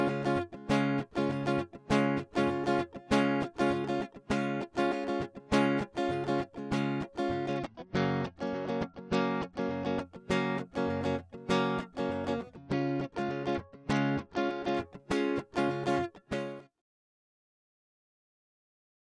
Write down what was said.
(no speech)